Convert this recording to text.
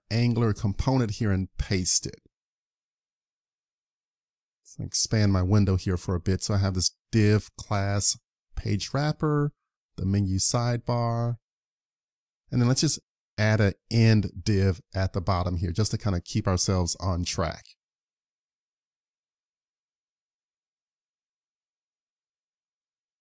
Angular component here and paste it. So expand my window here for a bit. So I have this div class page wrapper, the menu sidebar, and then let's just add an end div at the bottom here just to kind of keep ourselves on track.